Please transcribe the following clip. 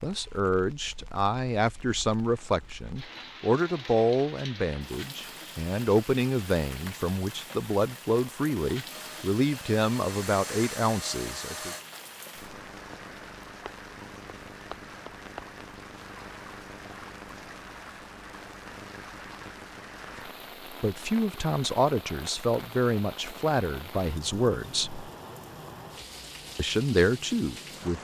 Thus urged, I, after some reflection, ordered a bowl and bandage, and opening a vein from which the blood flowed freely, relieved him of about 8 ounces of his... But few of Tom's auditors felt very much flattered by his words. There too, with